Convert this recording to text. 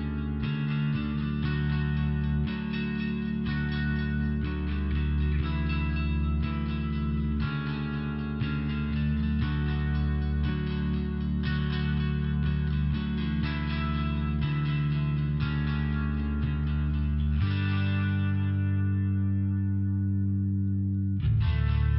(no speech)